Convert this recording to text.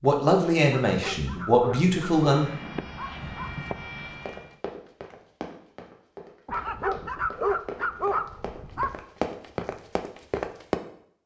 What lovely animation! What beautiful